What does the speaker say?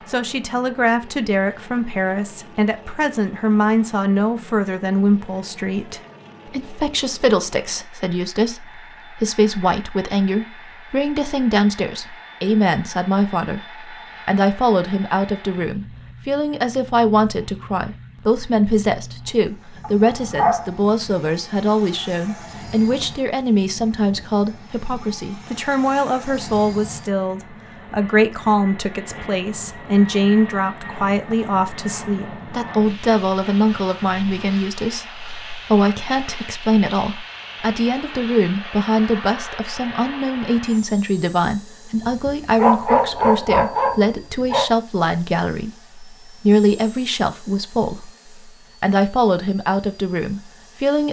So she telegraphed to Derek from Paris, and at present her mind saw no further than Wimpole Street. "Infectious fiddlesticks," said Eustace, his face white with anger. "Bring the thing downstairs." "Amen," said my father, and I followed him out of the room, feeling as if I wanted to cry. Both men possessed, too, the reticence the Bolsovers had always shown, and which their enemies sometimes called hypocrisy. The turmoil of her soul was stilled. A great calm took its place, and Jane dropped quietly off to sleep. "That old devil of an uncle of mine," began Eustace. "Oh, I can't explain it all." At the end of the room, behind the bust of some unknown 18th century divine, an ugly iron corkscrew stair led to a shelf-lined gallery. Nearly every shelf was full, and I followed him out of the room, feeling